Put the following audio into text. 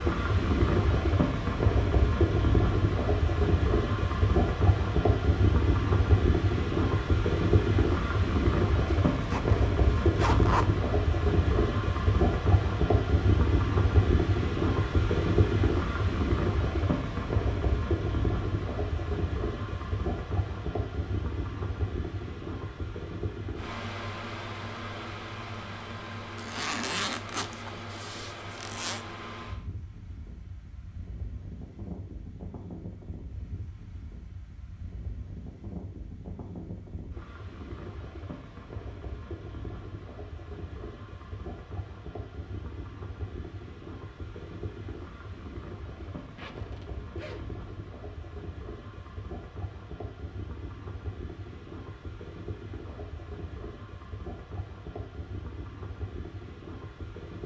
(no speech)